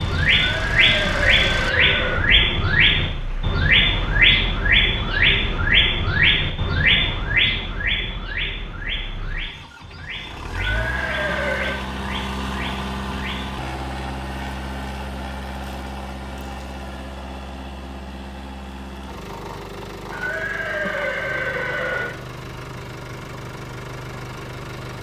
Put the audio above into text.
(no speech)